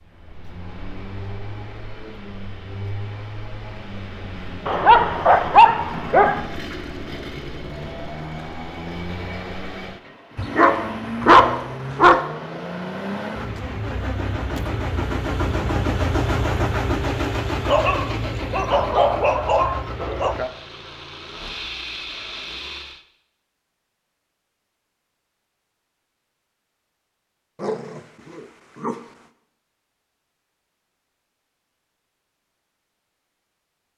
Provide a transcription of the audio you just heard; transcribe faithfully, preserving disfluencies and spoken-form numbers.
(no speech)